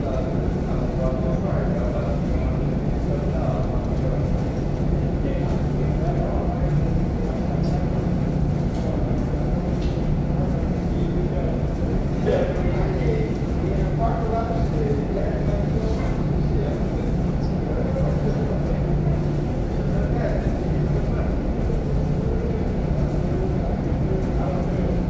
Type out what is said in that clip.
(no speech)